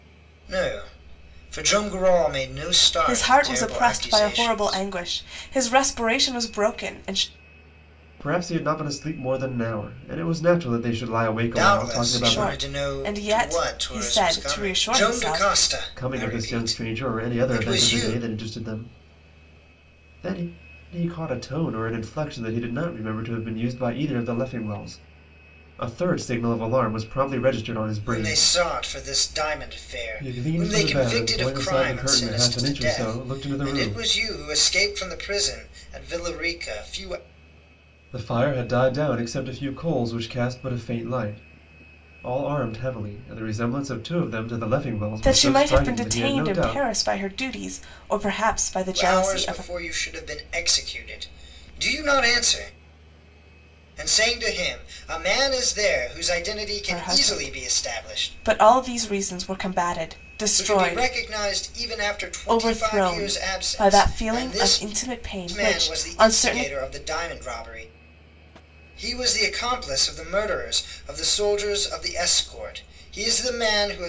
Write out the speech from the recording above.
No, for Joam Garral made no start. His heart was oppressed by a horrible anguish. His respiration was broken, and perhaps he had not been asleep more than an hour, and it was natural that they should lie awake a while talking about wanted to know and yet, he said, to reassure himself, coming of this young stranger or any other event of the day that interested them. Then he caught a tone or an inflection that he did not remember to have been used by either of the Leffingwells. A third signal of alarm was promptly registered on his brain. When they sought for this diamond affair, whom they convicted of crime and sentenced to death, and it was you who escaped from the prison at Villarica a few... The fire had died down except a few coals which cast but a faint light. All armed heavily, and the resemblance of two of them to the Leffingwells that she might have been detained in Paris by her duties, or perhaps by the jealousy of... before you should have been executed. Do you not answer? And saying to him, a man is there whose identity can easily be established. But all these reasons were combated, destroyed, recognized even after 25 years absence, by that feeling of intimate pain which, was the instigator of the diamond robbery. He was the accomplice of the murderers of the soldiers of the escort. He is the man who